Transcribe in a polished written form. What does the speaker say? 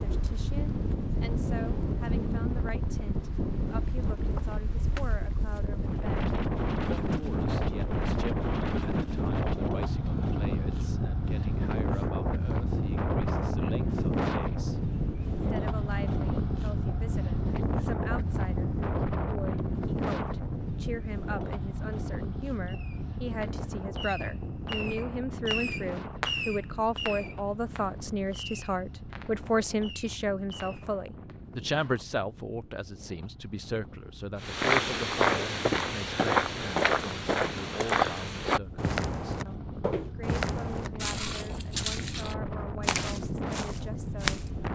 there's Tishin. And so, having found the right tent, up he looked and saw to his horror a cloud over the bed. Of course, the endless chimney had the time to rising on the Pleiades, and getting higher above the earth he increases the length of the days. Instead of a lively, healthy visitor, some outsider who would, he hoped, cheer him up in his uncertain humor, he had to see his brother, who knew him through and through, who would call forth all the thoughts nearest his heart, would force him to show himself fully. The chamber itself ought, as it seems, to be circular, so that the force of the fire may spread through and settle all around its circumference. Graves hung with lavender, and one star or a white ball suspended just so,